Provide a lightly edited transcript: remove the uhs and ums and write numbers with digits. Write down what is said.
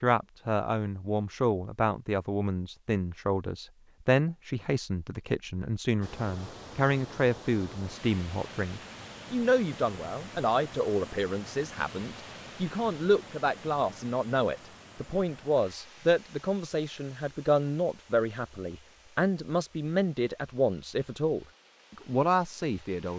wrapped her own warm shawl about the other woman's thin shoulders. Then she hastened to the kitchen and soon returned, carrying a tray of food and a steaming hot drink. "You know you've done well, and I, to all appearances, haven't. You can't look at that glass and not know it." The point was that the conversation had begun not very happily, and must be mended at once, if at all. "What I see, Theodora,